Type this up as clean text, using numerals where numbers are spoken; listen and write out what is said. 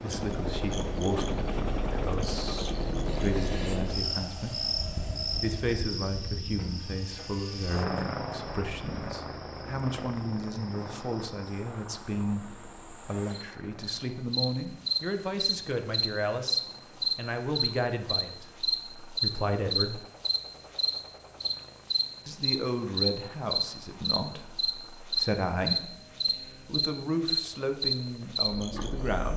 وصلت she's awesome. That was really really nice enhancement. His face is like a human face, full of very expressions. How much one loses in the false idea of it's being a luxury to sleep in the morning? Your advice is good, my dear Alice, and I will be guided by it, replied Edward. It's the old red house, is it not? Said I, with a roof sloping almost to the ground.